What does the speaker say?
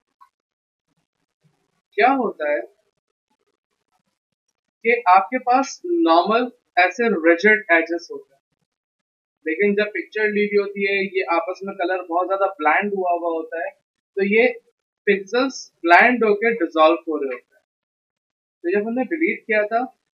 क्या होता है कि आपके पास नॉर्मल ऐसे रिजिड एजेस होते हैं, लेकिन जब पिक्चर ली हुई होती है, ये आपस में कलर बहुत ज्यादा ब्लैंड हुआ होता है, तो ये पिक्सेल्स ब्लैंड होकर डिसॉल्व हो रहे होते हैं। तो जब हमने डिलीट किया था